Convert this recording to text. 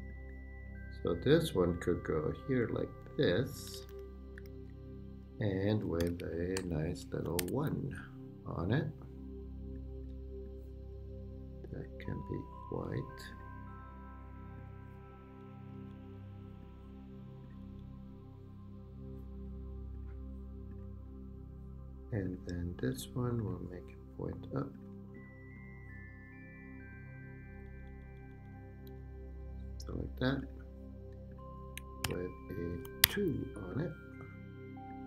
So this one could go here like this, and with a nice little 1 on it. That can be white. And then this one will make it point up. So like that, with a 2 on it.